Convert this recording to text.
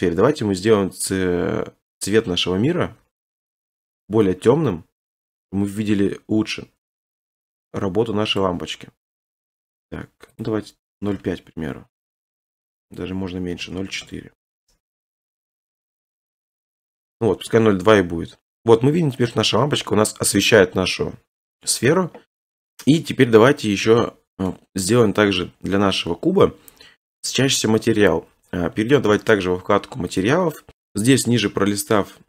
Теперь давайте мы сделаем цвет нашего мира более темным. Мы видели лучше работу нашей лампочки. Так, ну давайте 0,5, к примеру. Даже можно меньше, 0,4. Ну вот, пускай 0,2 и будет. Вот, мы видим теперь, что наша лампочка у нас освещает нашу сферу. И теперь давайте еще сделаем также для нашего куба светящийся материал. Перейдем давайте также во вкладку материалов. Здесь ниже пролистав